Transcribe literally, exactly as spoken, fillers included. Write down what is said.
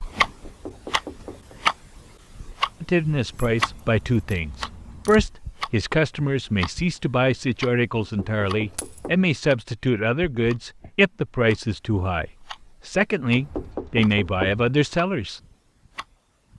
in this price by two things. First, his customers may cease to buy such articles entirely and may substitute other goods if the price is too high. Secondly, they may buy of other sellers.